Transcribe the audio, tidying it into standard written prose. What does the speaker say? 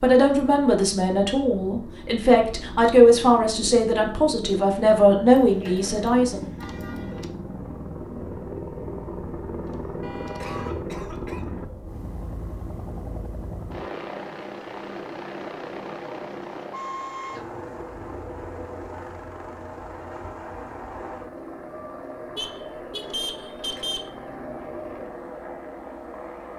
But I don't remember this man at all. In fact, I'd go as far as to say that I'm positive I've never knowingly set eyes on him.